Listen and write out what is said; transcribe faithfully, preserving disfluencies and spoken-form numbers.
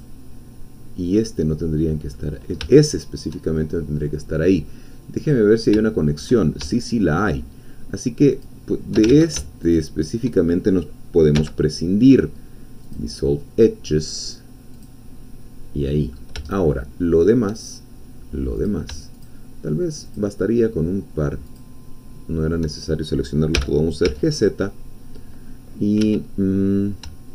y este no tendrían que estar, ese específicamente no tendría que estar ahí. Déjenme ver si hay una conexión. Sí, sí la hay. Así que pues, de este específicamente nos podemos prescindir. Dissolve Edges. Y ahí. Ahora, lo demás, lo demás, tal vez bastaría con un par. No era necesario seleccionarlo todo. Vamos a hacer G Z. Y... Mmm,